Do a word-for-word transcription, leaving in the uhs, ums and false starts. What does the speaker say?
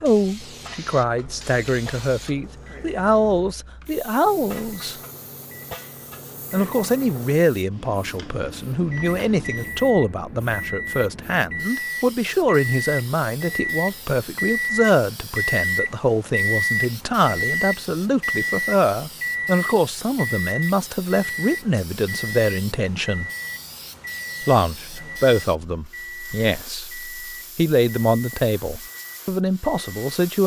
Oh, she cried, staggering to her feet. The owls! The owls! And of course any really impartial person who knew anything at all about the matter at first hand would be sure in his own mind that it was perfectly absurd to pretend that the whole thing wasn't entirely and absolutely for her. And of course some of the men must have left written evidence of their intention. Blanche, both of them. Yes. He laid them on the table. Of an impossible situation.